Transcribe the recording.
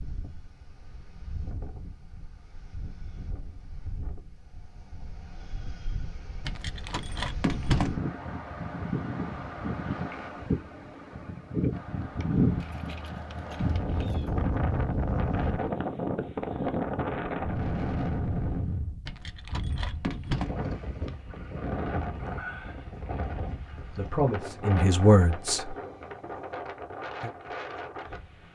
The promise in his words.